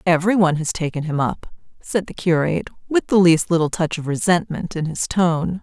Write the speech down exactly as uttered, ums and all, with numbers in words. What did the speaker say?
"Everyone has taken him up," said the curate, with the least little touch of resentment in his tone.